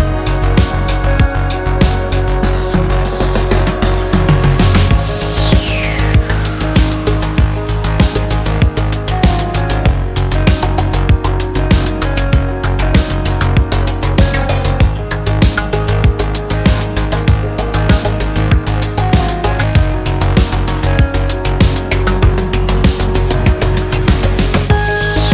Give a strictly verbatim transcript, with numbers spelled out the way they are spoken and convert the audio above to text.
(no speech)